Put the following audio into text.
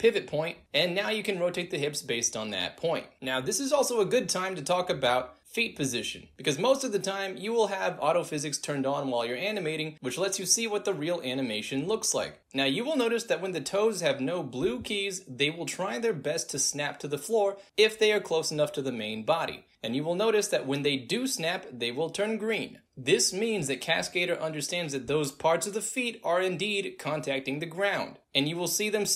pivot point, and now you can rotate the hips based on that point. Now, this is also a good time to talk about feet position, because most of the time you will have autophysics turned on while you're animating, which lets you see what the real animation looks like. Now, you will notice that when the toes have no blue keys, they will try their best to snap to the floor if they are close enough to the main body. And you will notice that when they do snap, they will turn green. This means that Cascader understands that those parts of the feet are indeed contacting the ground, and you will see them